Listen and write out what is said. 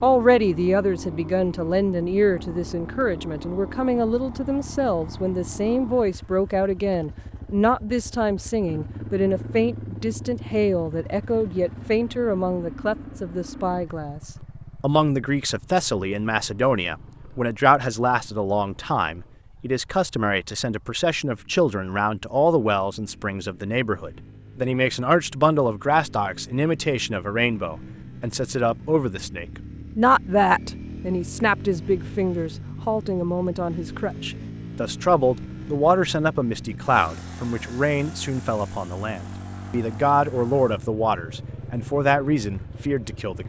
Already the others had begun to lend an ear to this encouragement and were coming a little to themselves when the same voice broke out again, not this time singing, but in a faint, distant hail that echoed yet fainter among the clefts of the spyglass. Among the Greeks of Thessaly and Macedonia, when a drought has lasted a long time, it is customary to send a procession of children round to all the wells and springs of the neighborhood. Then he makes an arched bundle of grass stalks in imitation of a rainbow, and sets it up over the snake. Not that! And he snapped his big fingers, halting a moment on his crutch. Thus troubled, the water sent up a misty cloud, from which rain soon fell upon the land. Be the god or lord of the waters, and for that reason feared to kill the